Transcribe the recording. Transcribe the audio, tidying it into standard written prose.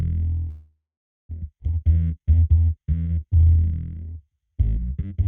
(no speech)